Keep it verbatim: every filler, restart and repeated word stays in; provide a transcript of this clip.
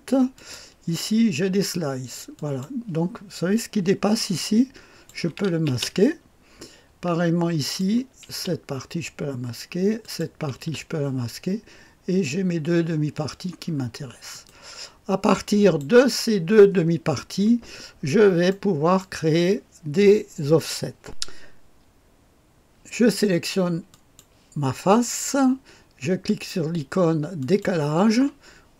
ici j'ai des slices. Voilà, donc vous savez ce qui dépasse ici, je peux le masquer. Pareillement ici, cette partie je peux la masquer, cette partie je peux la masquer, et j'ai mes deux demi-parties qui m'intéressent. À partir de ces deux demi-parties, je vais pouvoir créer des offsets. Je sélectionne ma face, je clique sur l'icône décalage.